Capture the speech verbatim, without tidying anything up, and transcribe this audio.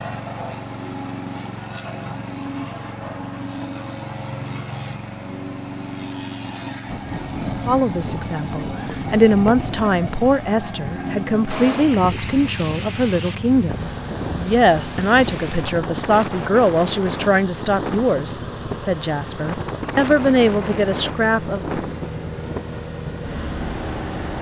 Follow this example, and in a month's time poor Esther had completely lost control of her little kingdom. "Yes, and I took a picture of the saucy girl while she was trying to stop yours," said Jasper. "Never been able to get a scrap of..."